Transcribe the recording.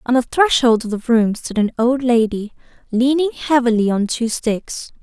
On the threshold of the room stood an old lady, leaning heavily on 2 sticks.